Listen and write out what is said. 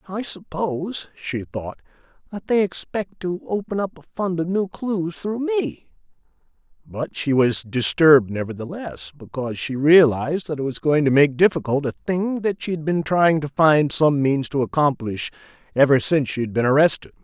I suppose, she thought, that they expect to open up a fund of new clues through me. But she was disturbed nevertheless, because she realized that it was going to make difficult a thing that she'd been trying to find some means to accomplish ever since she'd been arrested.